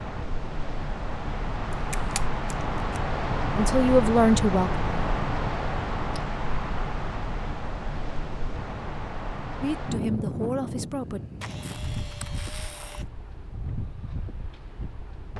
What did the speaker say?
until you have learned to welcome him. Read to him the whole of his property.